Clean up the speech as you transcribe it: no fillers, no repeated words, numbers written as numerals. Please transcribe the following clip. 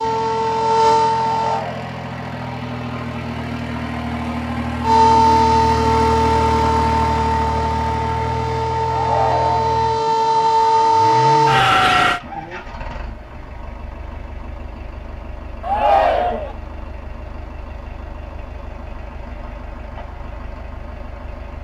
(no speech)